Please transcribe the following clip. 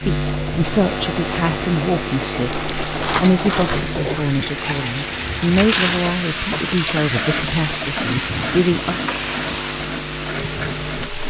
feet in search of his hat and walking stick, and as he bustled from corner to corner, he made Leroy repeat the details of the catastrophe, giving up